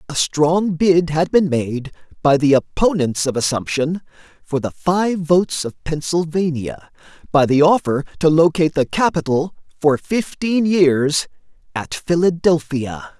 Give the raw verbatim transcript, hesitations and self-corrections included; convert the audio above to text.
A strong bid had been made by the opponents of assumption for the five votes of Pennsylvania by the offer to locate the capital for fifteen years at Philadelphia.